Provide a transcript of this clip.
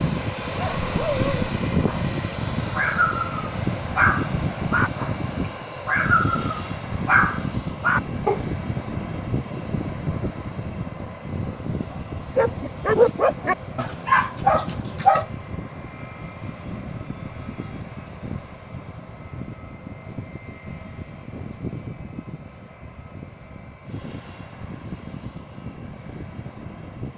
(no speech)